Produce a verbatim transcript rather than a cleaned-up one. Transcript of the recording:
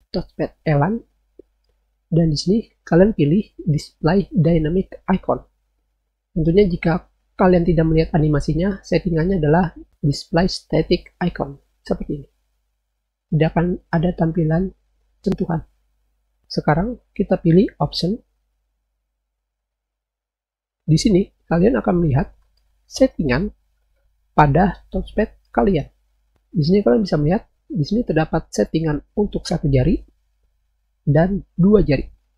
touchpad Elan. Dan di sini kalian pilih display dynamic icon. Tentunya jika kalian tidak melihat animasinya, settingannya adalah display static icon seperti ini. Tidak akan ada tampilan sentuhan. Sekarang kita pilih option. Di sini kalian akan melihat settingan pada touchpad kalian. Di sini kalian bisa melihat, di sini terdapat settingan untuk satu jari dan dua jari.